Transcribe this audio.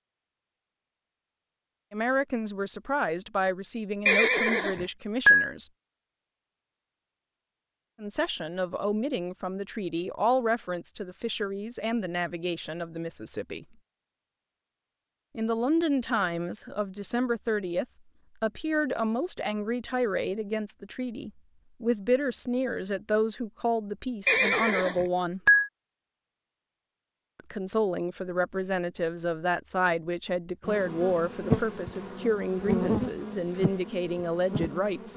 Americans were surprised by receiving a note from the British commissioners. Concession of omitting from the treaty all reference to the fisheries and the navigation of the Mississippi. In the London Times of December 30th appeared a most angry tirade against the treaty, with bitter sneers at those who called the peace an honorable one. Consoling for the representatives of that side which had declared war for the purpose of curing grievances and vindicating alleged rights.